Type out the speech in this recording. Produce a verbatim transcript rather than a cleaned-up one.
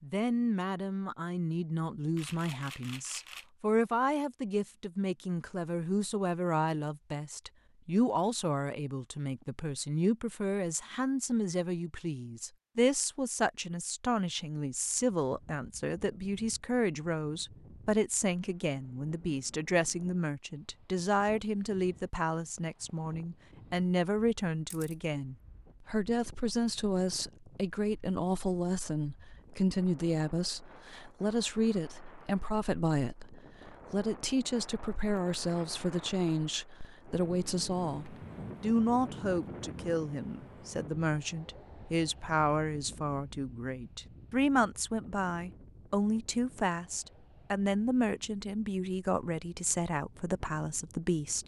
Then, madam, I need not lose my happiness, for if I have the gift of making clever whosoever I love best, you also are able to make the person you prefer as handsome as ever you please." This was such an astonishingly civil answer that Beauty's courage rose, but it sank again when the Beast, addressing the merchant, desired him to leave the palace next morning and never return to it again. "Her death presents to us a great and awful lesson," continued the abbess. "Let us read it and profit by it. Let it teach us to prepare ourselves for the change that awaits us all." "Do not hope to kill him," said the merchant. "His power is far too great." Three months went by, only too fast, and then the merchant and Beauty got ready to set out for the palace of the Beast.